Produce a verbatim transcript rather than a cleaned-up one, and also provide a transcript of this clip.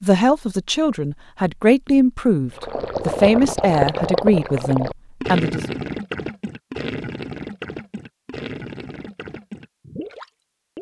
The health of the children had greatly improved, the famous air had agreed with them, and the